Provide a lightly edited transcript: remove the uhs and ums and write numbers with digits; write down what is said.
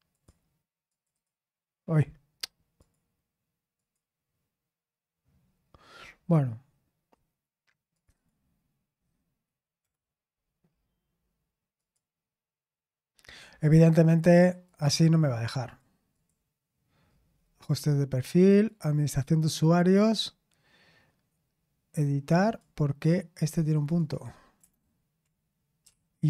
Ay. Bueno. Evidentemente, así no me va a dejar. Ajustes de perfil, administración de usuarios, editar, porque este tiene un punto.